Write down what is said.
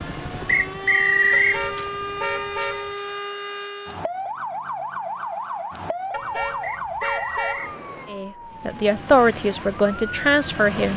That the authorities were going to transfer him